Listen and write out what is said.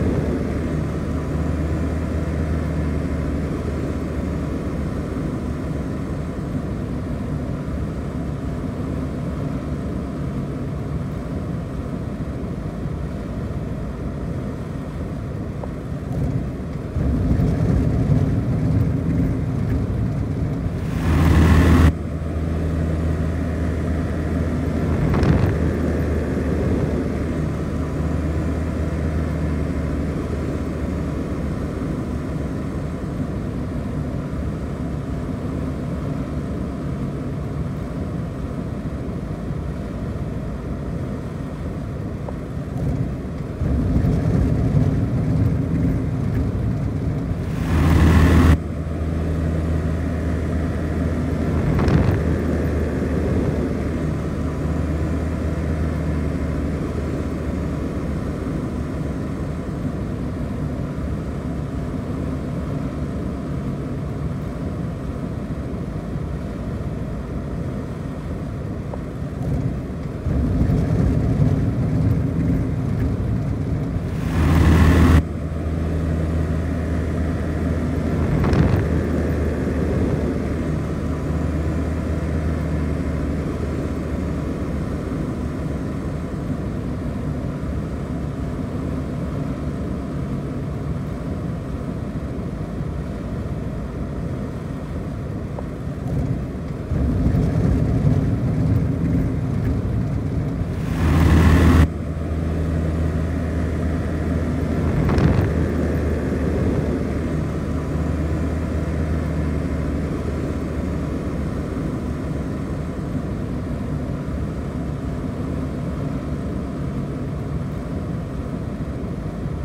(no speech)